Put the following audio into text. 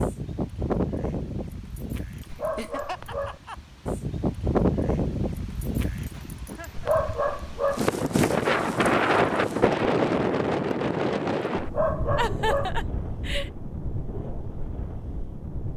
(no speech)